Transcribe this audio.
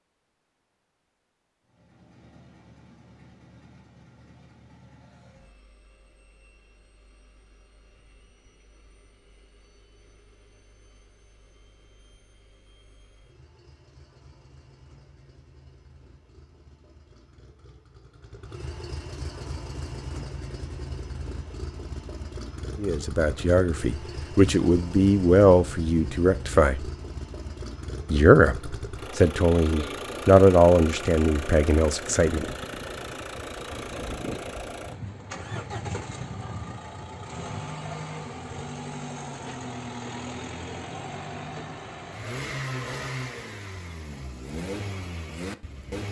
Is about geography, which it would be well for you to rectify. Europe, said Ptolemy, not at all understanding Paganel's excitement.